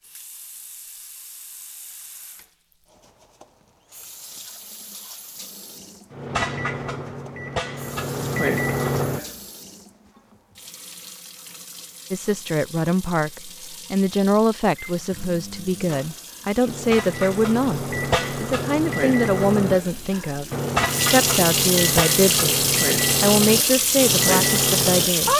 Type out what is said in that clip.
His sister at Rudham Park, and the general effect was supposed to be good. I don't say that there would not. It's the kind of thing that a woman doesn't think of. Steps out here as I bid thee. I will make this day the blackest of thy days.